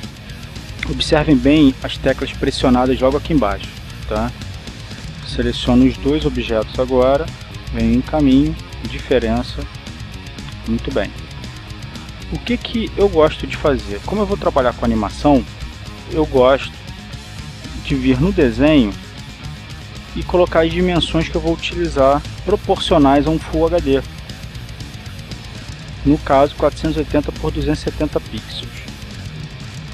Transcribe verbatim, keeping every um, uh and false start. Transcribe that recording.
Observem bem as teclas pressionadas logo aqui embaixo, tá? Seleciono os dois objetos agora, venho em caminho, diferença, muito bem. O que que eu gosto de fazer? Como eu vou trabalhar com animação, eu gosto de vir no desenho e colocar as dimensões que eu vou utilizar proporcionais a um Full H D. No caso, quatrocentos e oitenta por duzentos e setenta pixels.